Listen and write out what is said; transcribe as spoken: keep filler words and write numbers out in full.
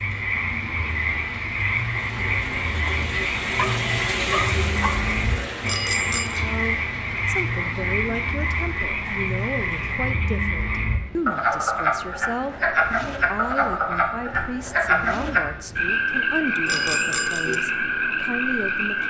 Something very like your temple, you know, only quite different. Do not distress yourself. I, like my high priests in Lombard Street, can undo the work of flames. Kindly open the